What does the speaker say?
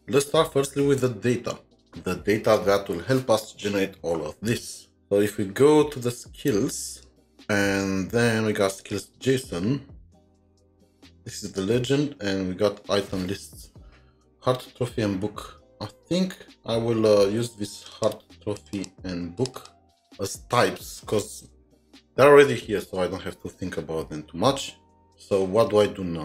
Let's start firstly with the data that will help us generate all of this. So if we go to the skills and then we got skills JSON, this is the legend, and we got item lists, heart, trophy and book. I think I will use this heart, trophy and book as types because they're already here, so I don't have to think about them too much. So what do I do now?